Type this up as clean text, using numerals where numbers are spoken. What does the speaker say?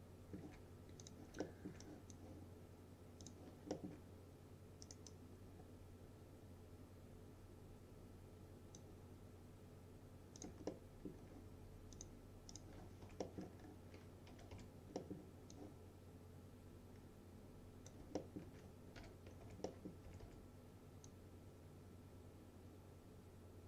(no speech)